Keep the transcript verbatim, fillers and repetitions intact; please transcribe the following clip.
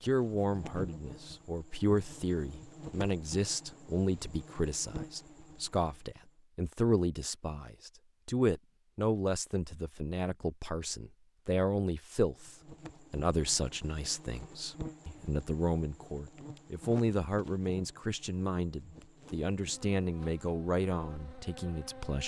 Pure warm-heartedness or pure theory men exist only to be criticized, scoffed at, and thoroughly despised. To it, no less than to the fanatical parson, they are only filth and other such nice things. And at the Roman court, if only the heart remains Christian-minded, the understanding may go right on taking its pleasure.